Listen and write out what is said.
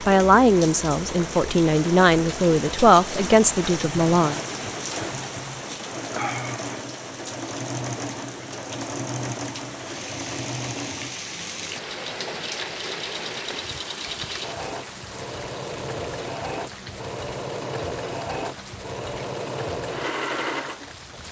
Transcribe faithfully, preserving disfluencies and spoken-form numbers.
by allying themselves in fourteen ninety-nine with Louis the twelfth against the Duke of Milan.